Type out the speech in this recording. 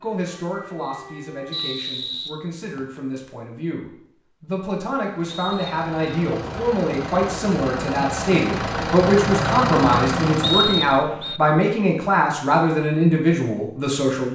Historic philosophies of education were considered from this point of view. The Platonic was found to have an ideal formally quite similar to that stated, but which was compromised in its working out by making a class rather than an individual the social